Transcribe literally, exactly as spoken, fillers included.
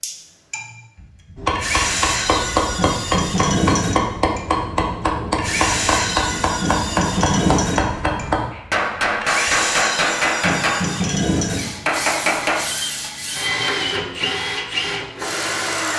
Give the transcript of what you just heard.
(no speech)